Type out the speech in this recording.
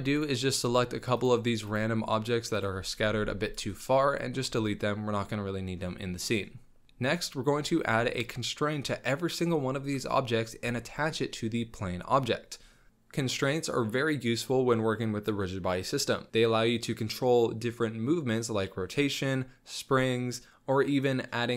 do is just select a couple of these random objects that are scattered a bit too far and just delete them. We're not going to really need them in the scene. Next, we're going to add a constraint to every single one of these objects and attach it to the plane object. Constraints are very useful when working with the rigid body system. They allow you to control different movements like rotation, springs, or even adding